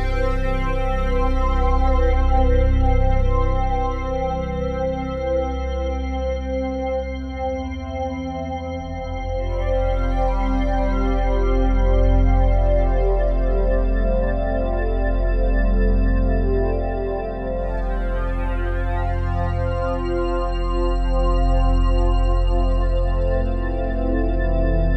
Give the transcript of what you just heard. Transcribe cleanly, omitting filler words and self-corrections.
(no speech)